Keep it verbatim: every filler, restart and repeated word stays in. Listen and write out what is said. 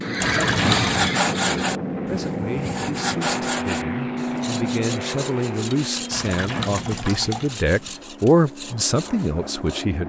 Presently he ceased digging, and began shovelling the loose sand off a piece of the deck, or something else which he had